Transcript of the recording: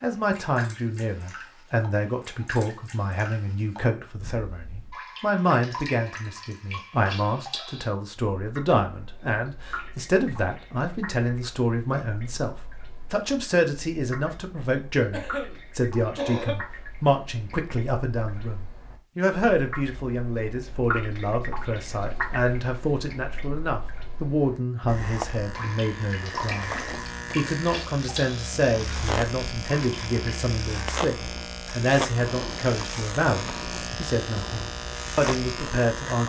As my time drew nearer, and there got to be talk of my having a new coat for the ceremony, my mind began to misgive me. I am asked to tell the story of the diamond, and, instead of that, I've been telling the story of my own self. Such absurdity is enough to provoke joke, said the Archdeacon, marching quickly up and down the room. You have heard of beautiful young ladies falling in love at first sight, and have thought it natural enough. The warden hung his head and made no reply. He could not condescend to say he had not intended to give his son-in-law the slip, and as he had not the courage to avow it, he said nothing. Harding was prepared to answer